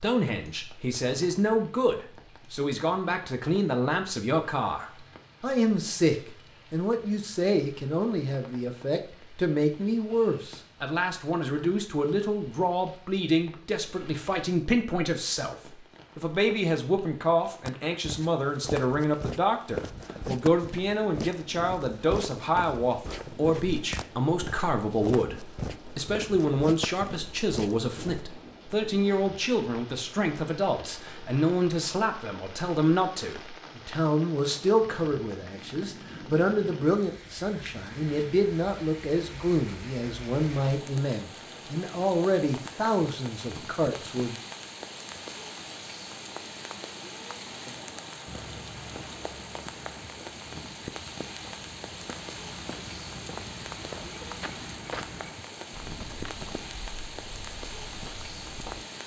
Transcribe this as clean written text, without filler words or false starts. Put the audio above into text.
Stonehenge, he says, is no good, so he's gone back to clean the lamps of your car. I am sick, and what you say can only have the effect to make me worse. At last one is reduced to a little, raw, bleeding, desperately fighting pinpoint of self. If a baby has whooping cough, an anxious mother, instead of ringing up the doctor, will go to the piano and give the child a dose of Hiawatha, or beech, a most carvable wood, especially when one's sharpest chisel was a flint. 13-year-old children with the strength of adults, and no one to slap them or tell them not to. The town was still covered with ashes, but under the brilliant sunshine it did not look as gloomy as one might imagine, and already thousands of carts were